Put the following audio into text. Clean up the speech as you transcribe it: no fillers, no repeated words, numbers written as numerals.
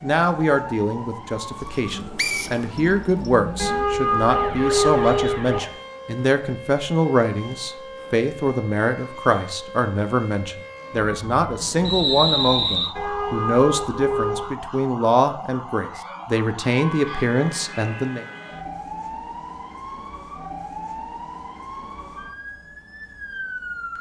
Now we are dealing with justification, and here good works should not be so much as mentioned. In their confessional writings, faith or the merit of Christ are never mentioned. There is not a single one among them who knows the difference between law and grace. They retain the appearance and the name.